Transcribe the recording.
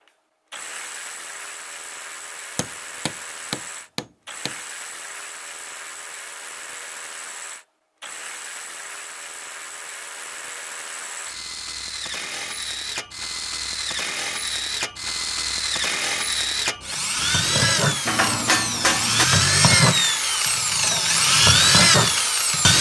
(no speech)